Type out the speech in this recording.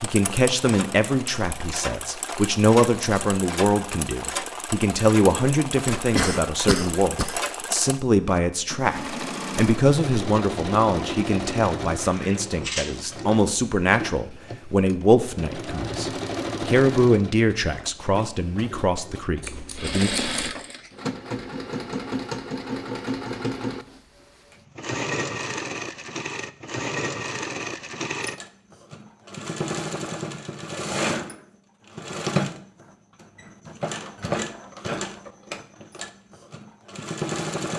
He can catch them in every trap he sets, which no other trapper in the world can do. He can tell you 100 different things about a certain wolf, simply by its track. And because of his wonderful knowledge, he can tell by some instinct that is almost supernatural when a wolf night comes. Caribou and deer tracks crossed and recrossed the creek.